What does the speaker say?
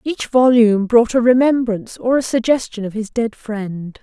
Each volume brought a remembrance or a suggestion of his dead friend.